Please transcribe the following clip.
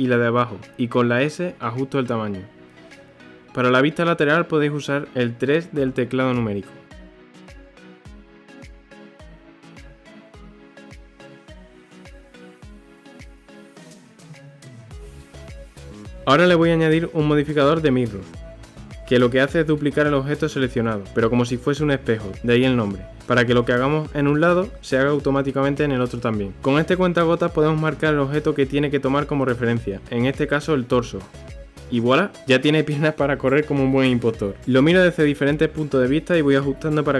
y la de abajo, y con la S ajusto el tamaño. Para la vista lateral podéis usar el 3 del teclado numérico. Ahora le voy a añadir un modificador de Mirror, que lo que hace es duplicar el objeto seleccionado, pero como si fuese un espejo, de ahí el nombre, para que lo que hagamos en un lado se haga automáticamente en el otro también. Con este cuentagotas podemos marcar el objeto que tiene que tomar como referencia, en este caso el torso. Y voilà, ya tiene piernas para correr como un buen impostor. Lo miro desde diferentes puntos de vista y voy ajustando para